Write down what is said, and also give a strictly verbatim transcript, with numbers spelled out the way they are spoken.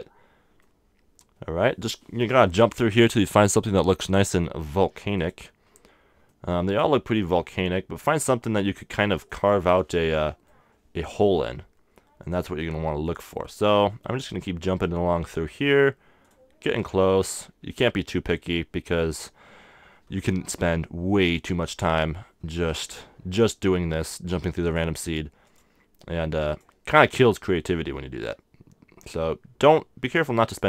Alright, just you're gonna jump through here till you find something that looks nice and volcanic. Um, they all look pretty volcanic, but find something that you could kind of carve out a uh, a hole in, and that's what you're gonna want to look for. So I'm just gonna keep jumping along through here, getting close. You can't be too picky because you can spend way too much time just just doing this, jumping through the random seed, and uh, kind of kills creativity when you do that. So don't be careful not to spend